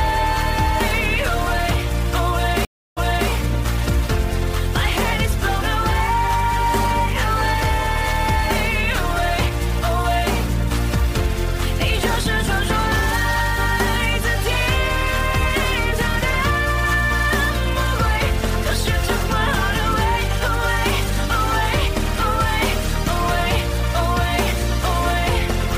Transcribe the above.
(no speech)